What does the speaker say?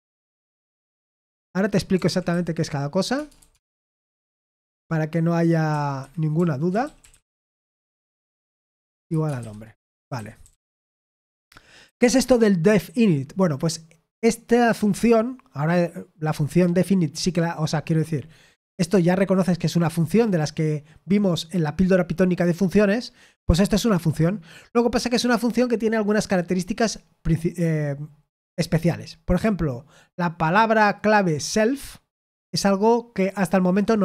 Ahora te explico exactamente qué es cada cosa, para que no haya ninguna duda. Igual al nombre. Vale. ¿Qué es esto del def-init? Bueno, pues esta función, ahora la función def-init sí que quiero decir, esto ya reconoces que es una función de las que vimos en la píldora pitónica de funciones, pues esta es una función. Luego pasa que es una función que tiene algunas características especiales. Por ejemplo, la palabra clave self es algo que hasta el momento no